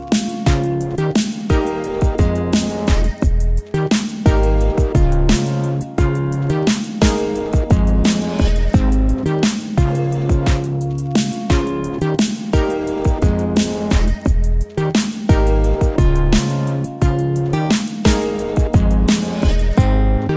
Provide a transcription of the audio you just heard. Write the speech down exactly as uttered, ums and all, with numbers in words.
(no speech)